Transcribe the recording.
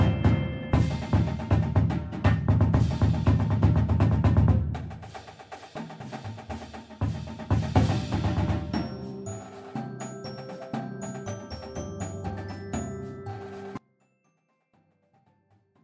(no speech)